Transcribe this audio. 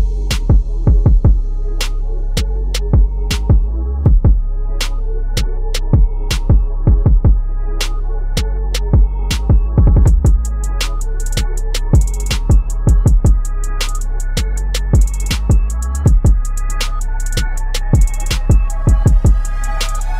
(no speech)